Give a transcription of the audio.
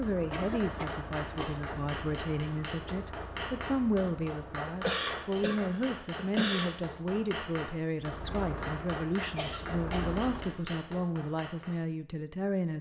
A very heavy sacrifice will be required for attaining this object, but some will be required, for we may hope that men who have just waded through a period of strife and revolution will be the last to put up long with a life of mere utilitarianism.